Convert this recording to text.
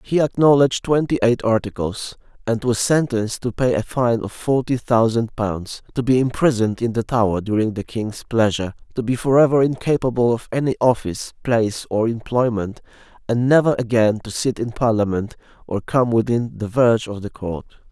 He acknowledged 28 articles and was sentenced to pay a fine of £40,000, to be imprisoned in the Tower during the king's pleasure, to be forever incapable of any office, place or employment, and never again to sit in Parliament or come within the verge of the court.